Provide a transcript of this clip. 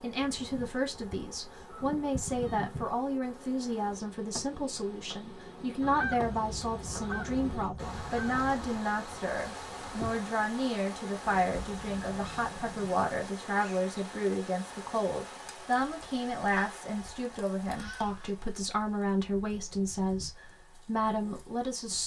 In answer to the first of these, one may say that for all your enthusiasm for the simple solution, you cannot thereby solve a single dream problem. But Na did not stir, nor draw near to the fire to drink of the hot pepper water the travelers had brewed against the cold. Thumb came at last and stooped over him. The doctor puts his arm around her waist and says, "Madam, let us